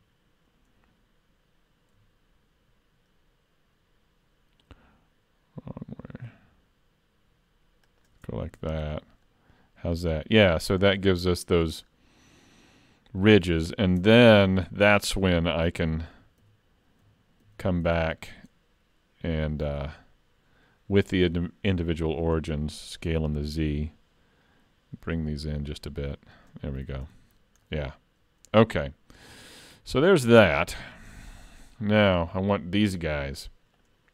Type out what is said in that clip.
Wrong way. Go like that. How's that? Yeah, so that gives us those ridges, and then that's when I can come back and with the individual origins, scale in the Z, bring these in just a bit. There we go. Yeah. Okay. So there's that. Now I want these guys.